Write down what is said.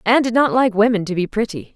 and did not like women to be pretty.